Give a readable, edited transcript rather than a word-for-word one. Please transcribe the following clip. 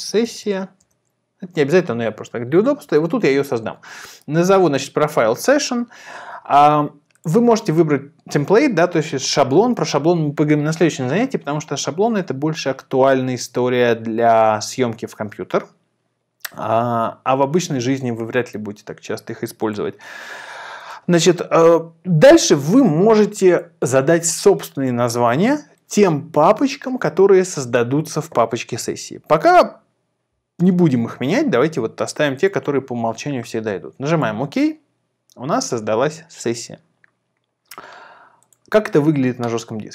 сессия. Это не обязательно, но я просто так для удобства. И вот тут я ее создам. Назову, значит, profile session. Вы можете выбрать темплейт, да, то есть шаблон. Про шаблон мы поговорим на следующем занятии, потому что шаблон — это больше актуальная история для съемки в компьютер. А в обычной жизни вы вряд ли будете так часто их использовать. Значит, дальше вы можете задать собственные названия тем папочкам, которые создадутся в папочке сессии. Пока не будем их менять, давайте вот оставим те, которые по умолчанию всегда идут. Нажимаем ОК, у нас создалась сессия. Как это выглядит на жестком диске?